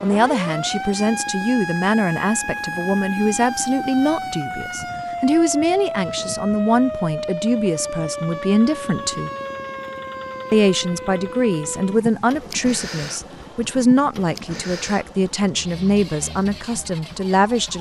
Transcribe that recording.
On the other hand, she presents to you the manner and aspect of a woman who is absolutely not dubious, and who is merely anxious on the one point a dubious person would be indifferent to. Variations by degrees, and with an unobtrusiveness which was not likely to attract the attention of neighbors unaccustomed to lavish